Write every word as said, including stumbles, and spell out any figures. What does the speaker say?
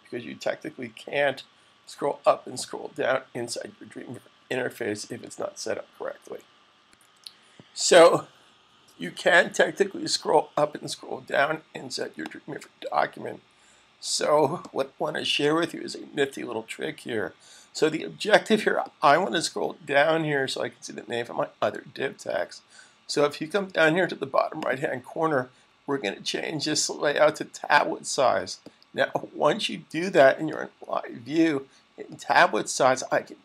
because you technically can't scroll up and scroll down inside your Dreamweaver interface if it's not set up correctly. So you can technically scroll up and scroll down inside your Dreamweaver document. So what I want to share with you is a nifty little trick here. So the objective here, I want to scroll down here so I can see the name of my other div text. So if you come down here to the bottom right hand corner, we're going to change this layout to tablet size. Now once you do that and you're in live view in tablet size, I can